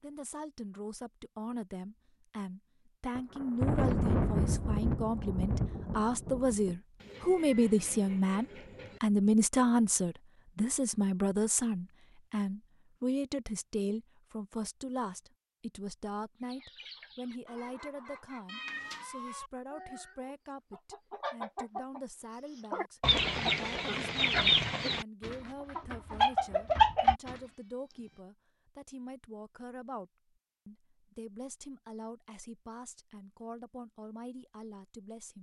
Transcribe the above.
Then the Sultan rose up to honor them and, thanking Nur al-Din for his fine compliment, asked the Wazir, "Who may be this young man?" And the minister answered, "This is my brother's son," and related his tale from first to last. It was dark night when he alighted at the Khan, so he spread out his prayer carpet and took down the saddlebags from the back of his mule and gave her with her furniture in charge of the doorkeeper that he might walk her about. They blessed him aloud as he passed and called upon Almighty Allah to bless him.